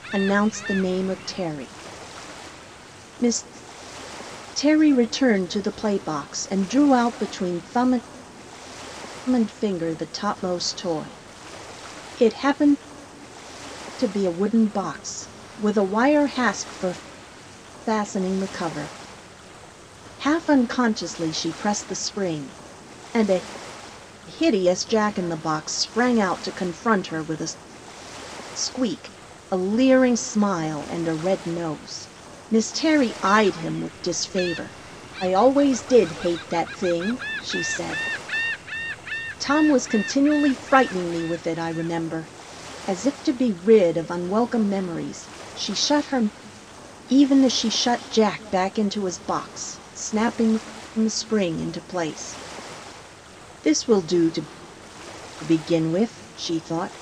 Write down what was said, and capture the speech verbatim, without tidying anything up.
announced the name of Terry. Miss Terry returned to the play box and drew out between thumb and, thumb and finger the topmost toy. It happened to be a wooden box with a wire hasp for fastening the cover. Half unconsciously she pressed the spring, and a hideous jack-in-the-box sprang out to confront her with a squeak, a leering smile, and a red nose. Miss Terry eyed him with disfavor. "I always did hate that thing," she said. "Tom was continually frightening me with it, I remember." As if to be rid of unwelcome memories, she shut her, even as she shut Jack back into his box, snapping the spring into place. "This will do to begin with," she thought.